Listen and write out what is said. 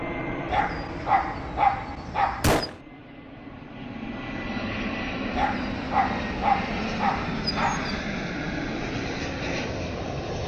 (no speech)